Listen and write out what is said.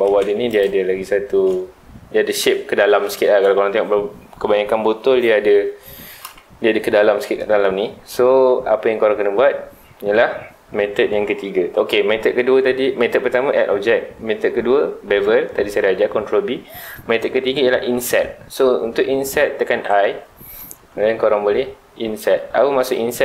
Bawah dia ni dia ada lagi satu, dia ada shape ke dalam sikit lah. Kalau korang tengok kebanyakan botol dia ada ke dalam sikit, kat dalam ni. So apa yang korang kena buat ialah method yang ketiga. Okey, method kedua tadi, method pertama add object, method kedua bevel, tadi saya dah ajar, Ctrl B. Method ketiga ialah insert. So untuk insert tekan I, dan korang boleh insert. Apa maksud insert?